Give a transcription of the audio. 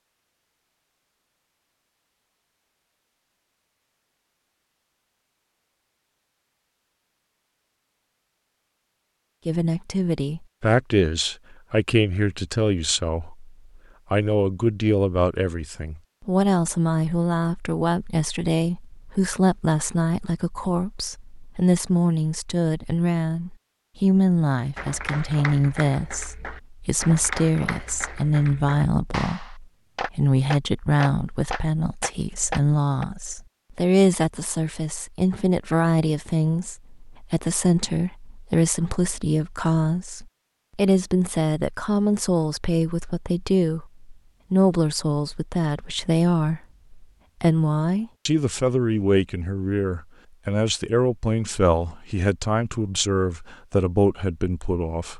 Given activity. Fact is, I came here to tell you so. I know a good deal about everything. What else am I who laughed or wept yesterday, who slept last night like a corpse, and this morning stood and ran? Human life as containing this is mysterious and inviolable, and we hedge it round with penalties and laws. There is at the surface infinite variety of things. At the center, there is simplicity of cause. It has been said that common souls pay with what they do, nobler souls with that which they are. And why? See the feathery wake in her rear, and as the aeroplane fell, he had time to observe that a boat had been put off.